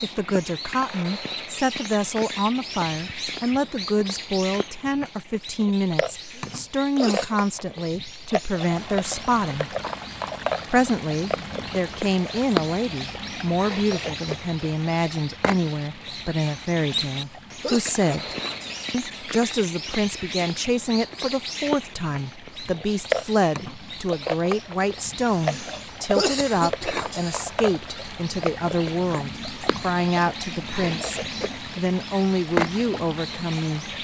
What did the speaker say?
If the goods are cotton, set the vessel on the fire and let the goods boil 10 or 15 minutes, stirring them constantly to prevent their spotting. Presently there came in a lady, more beautiful than can be imagined anywhere but in a fairy tale, who said, just as the prince began chasing it for the 4th time, the beast fled to a great white stone, tilted it up, and escaped into the other world, crying out to the prince, "Then only will you overcome me,